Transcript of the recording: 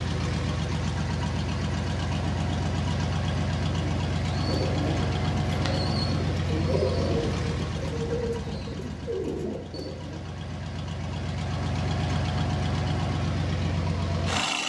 (no speech)